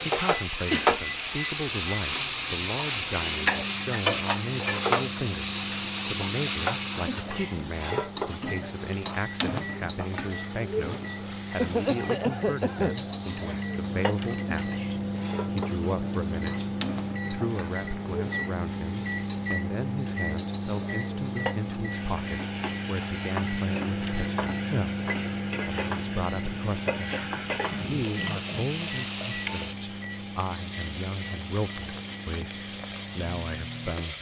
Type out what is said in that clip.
He contemplated with unspeakable delight the large diamond that shone on Major's little finger, for the Major, like a prudent man, in case of any accident happening to his banknotes, had immediately converted them into an available asset. He drew up for a minute, threw a rapid glance around him, and then his hand fell instantly into his pocket, where it began playing with a pistol. "No, I was brought up in Corsica. You are old and obstinate. I am young and willful. Wait, now I have found